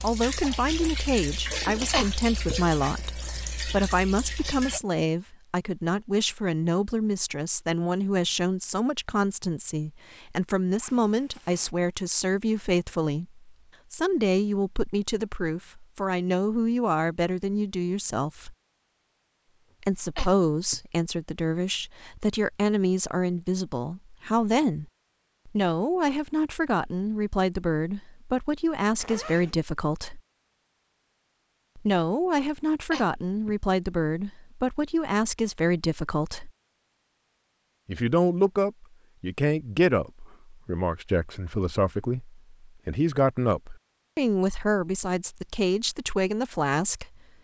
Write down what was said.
Although confined in a cage, I was content with my lot. But if I must become a slave, I could not wish for a nobler mistress than one who has shown so much constancy, and from this moment I swear to serve you faithfully. Some day you will put me to the proof, for I know who you are better than you do yourself." "And suppose," answered the dervish, "that your enemies are invisible, how then?" "No, I have not forgotten," replied the bird, "but what you ask is very difficult." "No, I have not forgotten," replied the bird, "but what you ask is very difficult." "If you don't look up, you can't get up," remarks Jackson philosophically, and he's gotten up. "With her besides the cage, the twig, and the flask."